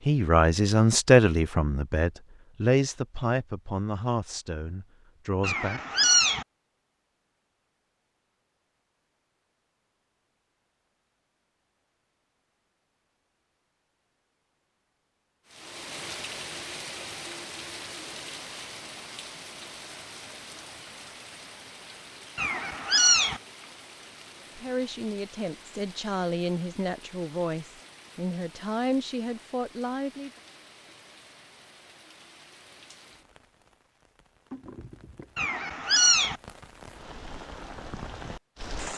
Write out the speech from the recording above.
He rises unsteadily from the bed, lays the pipe upon the hearthstone, draws back. Perish in the attempt, said Charlie in his natural voice. In her time she had fought lively.